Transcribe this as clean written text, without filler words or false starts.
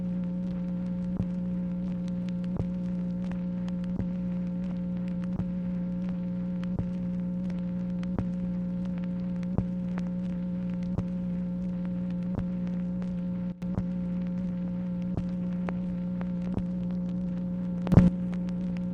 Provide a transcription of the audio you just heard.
(no speech)